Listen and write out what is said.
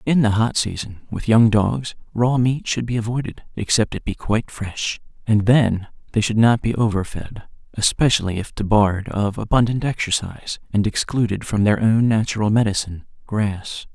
In the hot season, with young dogs, raw meat should be avoided, except it be quite fresh. And then, they should not be overfed, especially if debarred of abundant exercise and excluded from their own natural medicine, grass.